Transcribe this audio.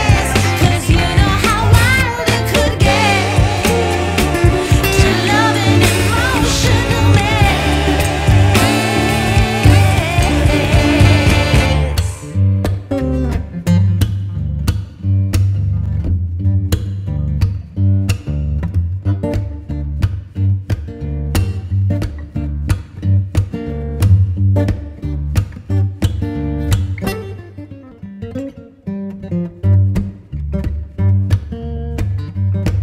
(no speech)